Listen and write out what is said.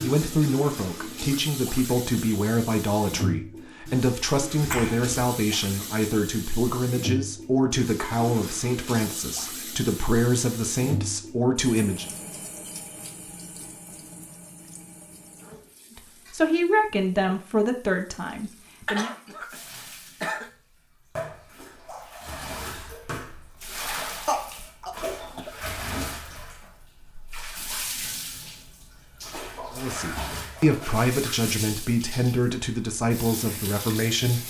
He went through Norfolk, teaching the people to beware of idolatry, and of trusting for their salvation either to pilgrimages or to the cowl of St. Francis, to the prayers of the saints, or to images. So he reckoned them for the third time. The of private judgment be tendered to the disciples of the Reformation